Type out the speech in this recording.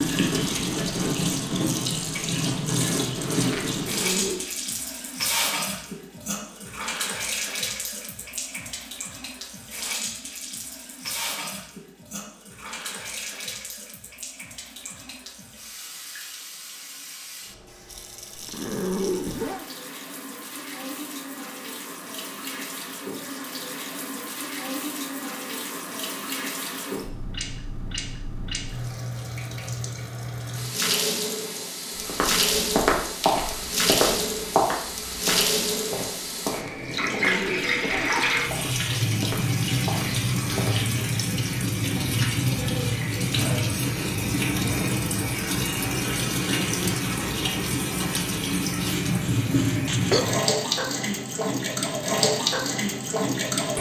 (no speech)